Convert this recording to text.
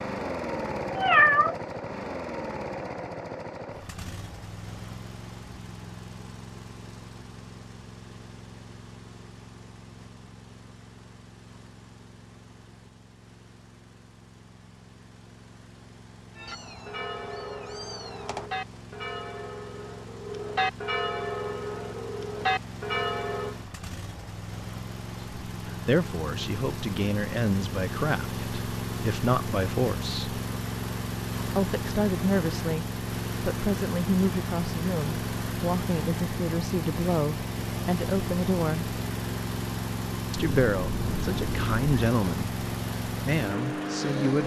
Therefore, she hoped to gain her ends by craft, if not by force. Ulfric started nervously, but presently he moved across the room, walking as if he had received a blow, and to open the door. Mr. Barrow, such a kind gentleman. Ma'am said you would